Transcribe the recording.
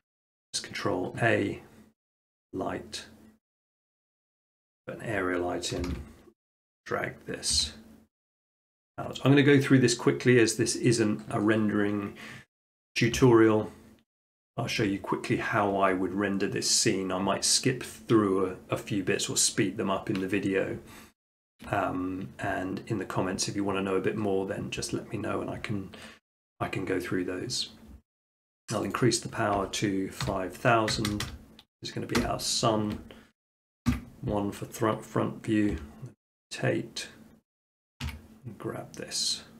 Just Control A, light, put an area light in, drag this out. I'm going to go through this quickly as this isn't a rendering tutorial. I'll show you quickly how I would render this scene. I might skip through a few bits or speed them up in the video. And in the comments, if you want to know a bit more, then just let me know and I can go through those. I'll increase the power to 5000. This is going to be our sun. 1 for front view. Rotate and grab this.